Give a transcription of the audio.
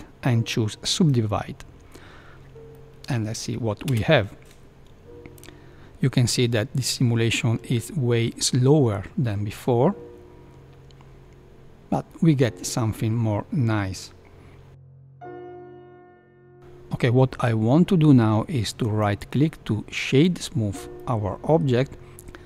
and choose subdivide. And let's see what we have. You can see that the simulation is way slower than before, but we get something more nice. Okay, what I want to do now is to right click to shade smooth our object